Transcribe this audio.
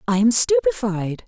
I am stupefied.